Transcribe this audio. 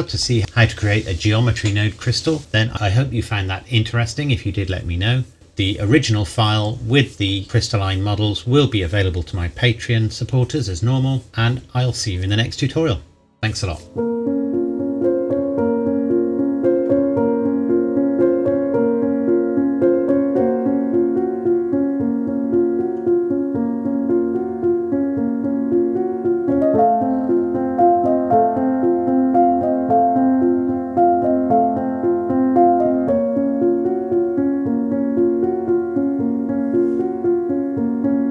to see how to create a geometry node crystal, then I hope you found that interesting. If you did, let me know. The original file with the crystalline models will be available to my Patreon supporters as normal, and I'll see you in the next tutorial. Thanks a lot.